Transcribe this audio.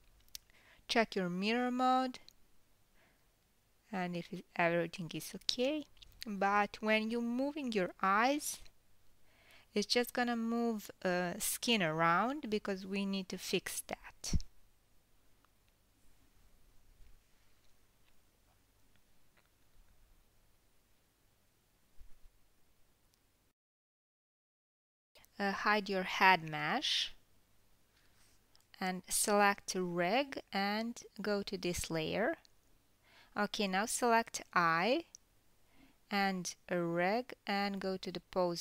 Check your mirror mode, and if everything is okay. But when you're moving your eyes, it's just gonna move skin around because we need to fix that. Hide your head mesh and select rig and go to this layer. Okay, now select eye and a rig and go to the pose